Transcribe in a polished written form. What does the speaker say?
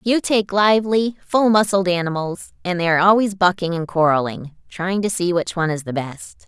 You take lively, full-muscled animals, and they are always bucking and quarreling, trying to see which one is the best.